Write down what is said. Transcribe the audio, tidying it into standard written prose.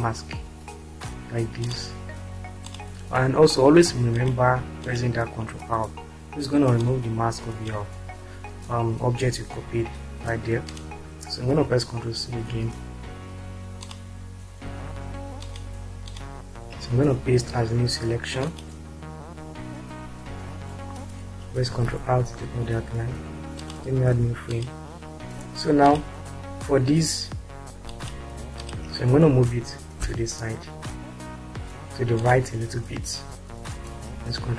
mask like this. And also always remember pressing that Ctrl R. This is going to remove the mask of your object you copied right there. So I'm going to press Ctrl C again. So I'm going to paste as a new selection. Press Ctrl R to take out the outline. Let me add new frame. So now for this, so I'm going to move it to this side, to the right a little bit. Let's Ctrl